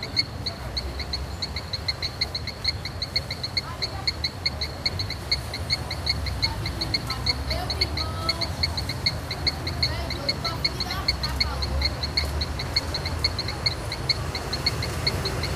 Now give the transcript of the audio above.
(no speech)